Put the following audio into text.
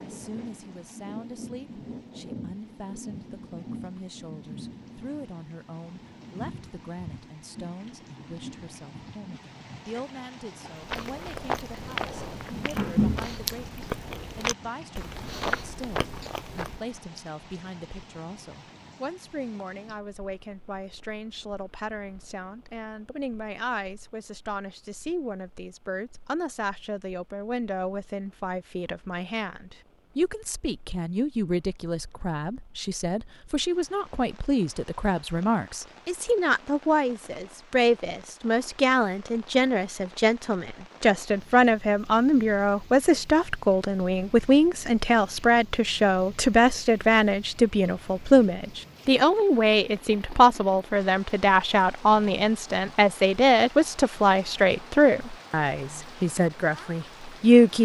As soon as he was sound asleep, she unfastened the cloak from his shoulders, threw it on her own, left the granite and stones, and wished herself home again. The old man did so, and when they came to the palace, he hid her behind the great picture, and advised her to keep quite still. He placed himself behind the picture also. One spring morning I was awakened by a strange little pattering sound, and opening my eyes, was astonished to see one of these birds on the sash of the open window within 5 feet of my hand. "You can speak, can you, you ridiculous crab?" she said, for she was not quite pleased at the crab's remarks. "Is he not the wisest, bravest, most gallant and generous of gentlemen?" Just in front of him on the bureau was a stuffed golden wing with wings and tail spread to show to best advantage the beautiful plumage. The only way it seemed possible for them to dash out on the instant, as they did, was to fly straight through. "Eyes," he said gruffly. "You keep